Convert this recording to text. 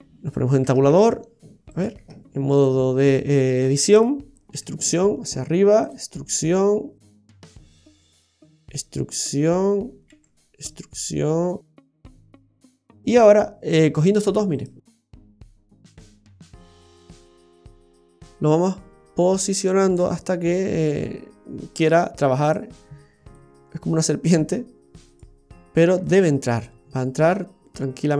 Nos ponemos en tabulador, a ver, en modo de edición, extrusión hacia arriba, extrusión, extrusión, extrusión. Y ahora, cogiendo estos dos, miren, lo vamos posicionando hasta que quiera trabajar. Es como una serpiente, pero debe entrar, va a entrar tranquilamente.